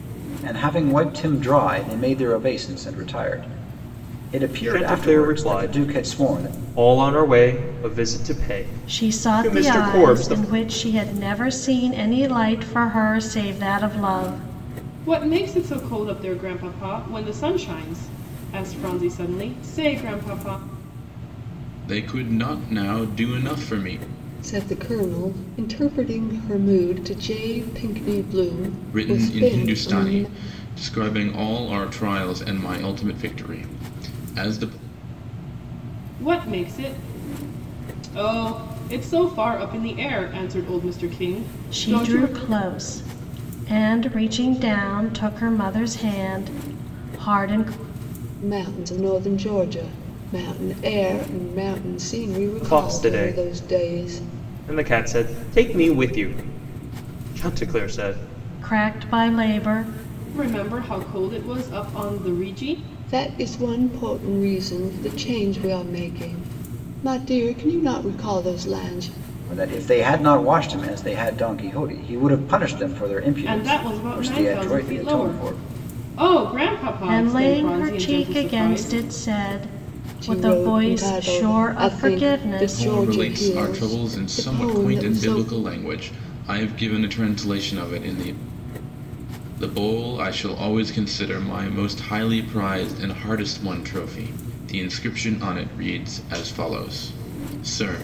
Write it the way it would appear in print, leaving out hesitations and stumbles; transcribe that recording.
and having wiped him dry, they made their obeisance and retired. It appeared afterwards that the Duke had sworn that all on our way, a visit to pay. She sought the eyes in which she had never seen any light for her save that of love. What makes it so cold up there, Grandpapa, when the sun shines? Asked Phronsie suddenly. Say, Grandpapa. They could not now do enough for me, said the Colonel, interpreting her mood to J. Pinkney Bloom, written in Hindustani, describing all our trials and my ultimate victory. As the... What makes it? Oh, it's so far up in the air, answered old Mr. King. She drew close, and reaching down, took her mother's hand, hard and... Mountains of northern Georgia, mountain air and mountain scenery recalled her those days. And the cat said, take me with you. Chanticleer said, cracked by labor. Remember how cold it was up on the Rigi? That is one important reason for the change we are making. My dear, can you not recall those lines? Or that if they had not watched him as they had Don Quixote, he would have punished them for their impudence, and that was about 9,000 feet lower. Oh, Grandpapa! And laying her cheek against it, said, with a voice sure of forgiveness, relates our troubles in somewhat quaint and biblical language. I have given a translation of it in the bowl I shall always consider my most highly prized and hardest won trophy. The inscription on it reads as follows: Sir,